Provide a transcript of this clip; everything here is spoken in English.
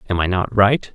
Am I not right?